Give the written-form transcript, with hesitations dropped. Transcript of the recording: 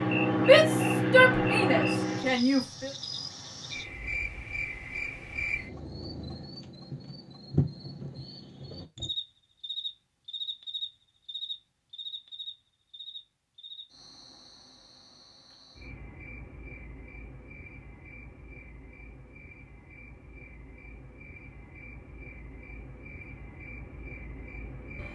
Mr. Penis, can you fit?